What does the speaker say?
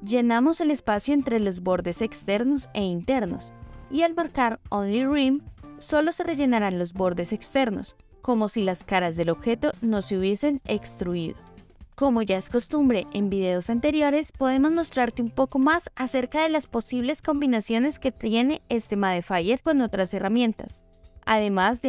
llenamos el espacio entre los bordes externos e internos, y al marcar Only Rim, solo se rellenarán los bordes externos, como si las caras del objeto no se hubiesen extruido. Como ya es costumbre en videos anteriores, podemos mostrarte un poco más acerca de las posibles combinaciones que tiene este Madifier con otras herramientas, además de